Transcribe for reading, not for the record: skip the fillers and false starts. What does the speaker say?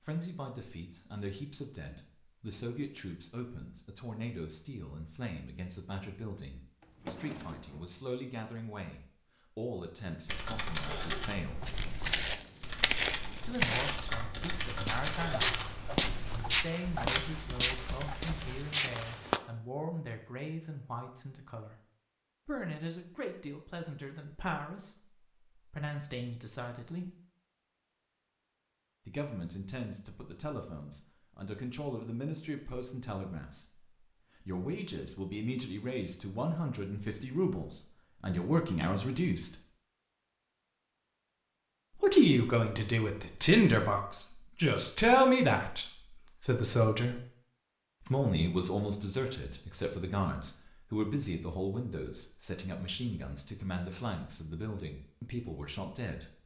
Frenzied by defeat and their heaps of dead, the Soviet troops opened a tornado of steel and flame against the battered building. Street fighting was slowly gathering way. All attempts at compromise had failed. To the north shone peaks of Maritime Alps. Staying roses rose softly here and there, and warmed their greys and whites into colour. "Burnet is a great deal pleasanter than Paris," pronounced Amy decidedly. "The government intends to put the telephones under control of the Ministry of Posts and Telegraphs. Your wages will be immediately raised to 150 rubles, and your working hours reduced." "What are you going to do with the tinder box? Just tell me that," said the soldier. Smolny was almost deserted except for the guards, who were busy at the hall windows, setting up machine guns to command the flanks of the building. People were shot dead.